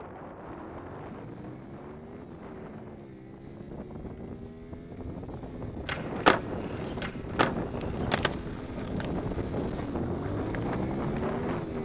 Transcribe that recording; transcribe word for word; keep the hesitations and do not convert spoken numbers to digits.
(no speech)